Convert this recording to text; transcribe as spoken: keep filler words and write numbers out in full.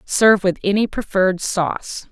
Serve with any preferred sauce.